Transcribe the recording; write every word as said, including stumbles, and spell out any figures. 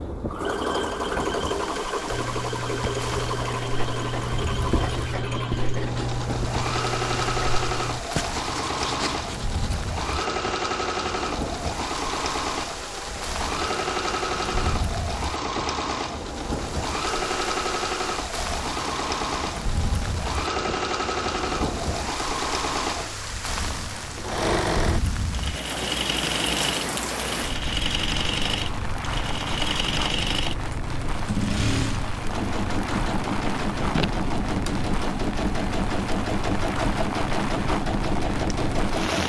(no speech)